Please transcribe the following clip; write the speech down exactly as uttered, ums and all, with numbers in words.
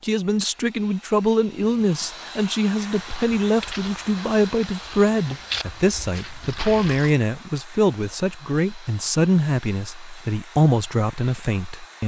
She has been stricken with trouble and illness, and she hasn't a penny left with which to buy a bite of bread." At this sight the poor Marionette was filled with such great and sudden happiness that he almost dropped in a faint.